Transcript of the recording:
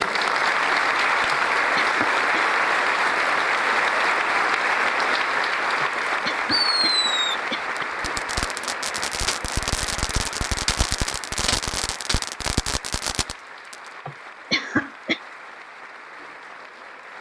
(no speech)